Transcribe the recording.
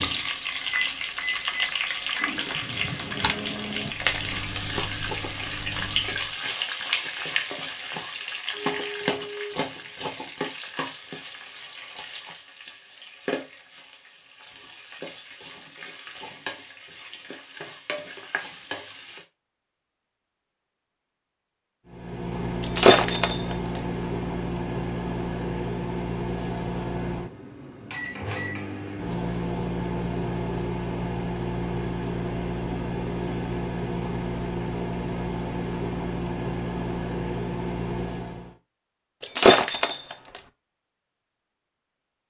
(no speech)